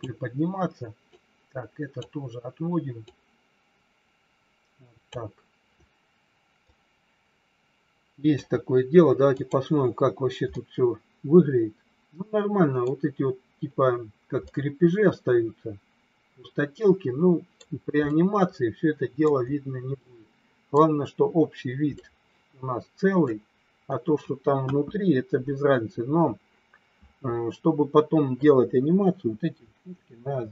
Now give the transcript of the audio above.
приподниматься. Так, это тоже отводим. Вот так. Есть такое дело. Давайте посмотрим, как вообще тут все выглядит. Ну, нормально. Вот эти вот типа как крепежи остаются. Пустотелки. Ну, при анимации все это дело видно не будет. Главное, что общий вид у нас целый. А то, что там внутри, это без разницы. Но чтобы потом делать анимацию, вот эти кнопки надо